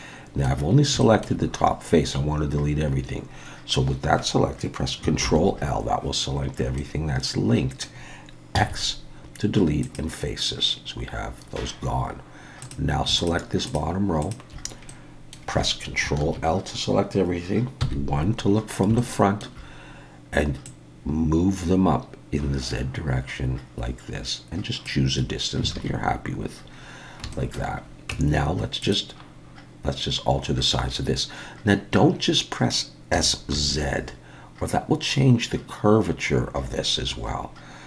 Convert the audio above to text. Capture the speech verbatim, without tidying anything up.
Now I've only selected the top face. I want to delete everything. So with that selected, press Control L. That will select everything that's linked. X to delete and faces. So we have those gone. Now select this bottom row. Press Control L to select everything. One to look from the front. And move them up in the Z direction like this. And just choose a distance that you're happy with. Like that. Now let's just let's just alter the size of this. Now don't just press S Z, or that will change the curvature of this as well.